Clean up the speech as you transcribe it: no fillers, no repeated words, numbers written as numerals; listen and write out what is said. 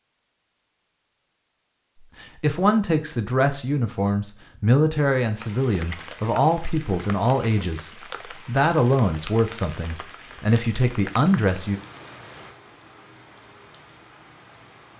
If one takes the dress uniforms, military and civilian, of all peoples in all ages, that alone is worth something, and if you take the undress